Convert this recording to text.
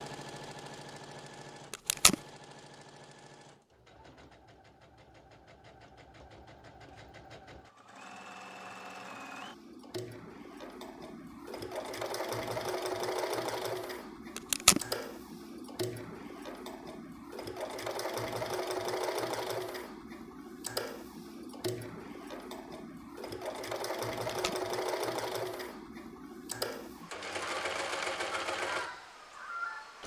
(no speech)